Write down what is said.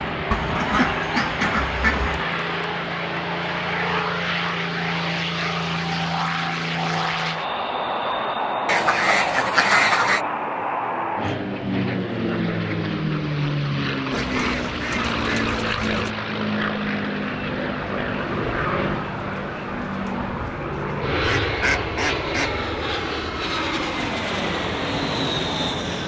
(no speech)